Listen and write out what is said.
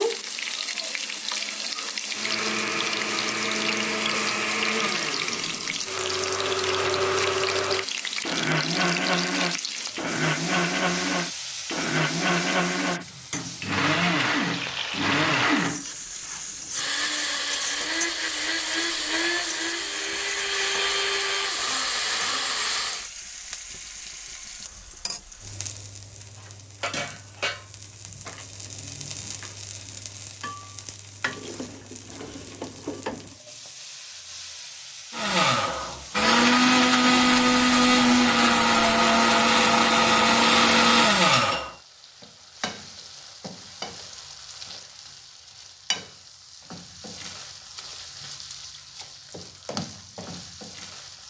(no speech)